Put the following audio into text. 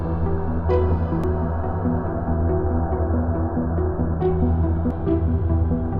(no speech)